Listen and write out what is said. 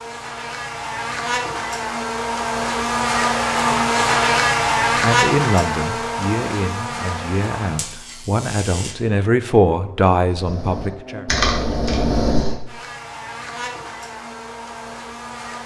And in London, year in and year out, 1 adult in every 4 dies on public charity.